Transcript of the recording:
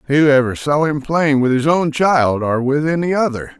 Who ever saw him playing with his own child or with any other?